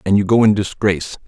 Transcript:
and you go in disgrace.